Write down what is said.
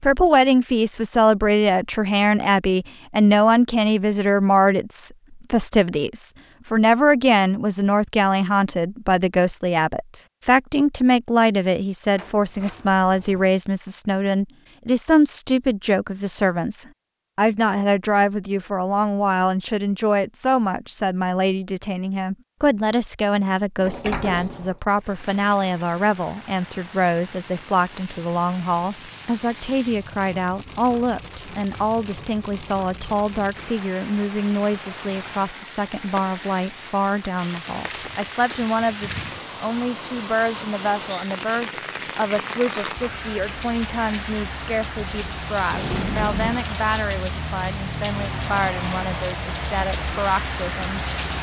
Purple Wedding Feast was celebrated at Treherne Abbey, and no uncanny visitor marred its festivities, for never again was the North Gallery haunted by the ghostly abbot. Affecting to make light of it, he said, forcing a smile as he raised Mrs. Snowdon, "It is some stupid joke of the servants." "I've not had a drive with you for a long while, and should enjoy it so much," said my lady, detaining him. "Good, let us go and have a ghostly dance as a proper finale of our revel," answered Rose, as they flocked into the long hall. As Octavia cried out, all looked, and all distinctly saw a tall, dark figure moving noiselessly across the second bar of light far down the hall. "I slept in one of the only 2 berths in the vessel, and the berths of a sloop of 60 or 20 tons need scarcely be described. The galvanic battery was applied and suddenly expired in one of those ecstatic paroxysms